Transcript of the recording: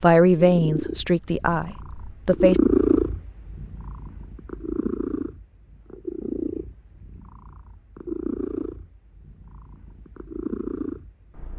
Fiery veins streak the eye. The face